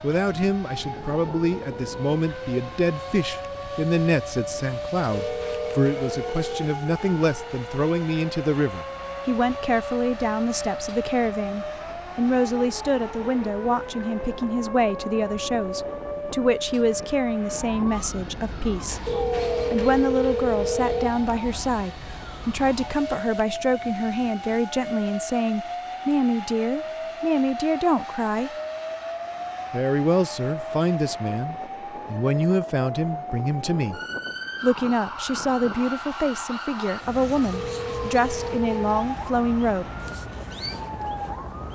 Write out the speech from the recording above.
Without him I should probably at this moment be a dead fish in the nets at St. Cloud, for it was a question of nothing less than throwing me into the river." He went carefully down the steps of the caravan, and Rosalie stood at the window watching him picking his way to the other shows, to which he was carrying the same message of peace. And when the little girl sat down by her side and tried to comfort her by stroking her hand very gently and saying, Mammy dear, don't cry." "Very well, sir, find this man, and when you have found him, bring him to me." Looking up, she saw the beautiful face and figure of a woman, dressed in a long flowing robe.